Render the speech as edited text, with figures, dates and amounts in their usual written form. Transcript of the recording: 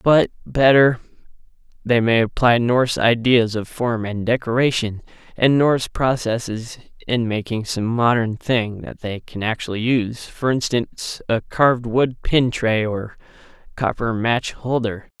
but better. They may apply Norse ideas of form and decoration, and Norse processes in making some modern thing that they can actually use. For instance, a carved wood pin tray or copper match holder.